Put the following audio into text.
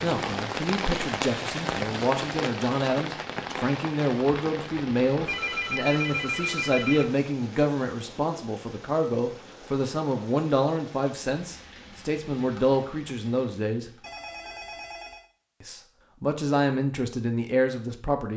No, to me, picture Jefferson, or Washington, or John Adams cranking their wardrobes through the mails and adding the facetious idea of making the government responsible for the cargo for the sum of $1.05. Statesmen were dull creatures in those days. Much as I am interested in the heirs of this property,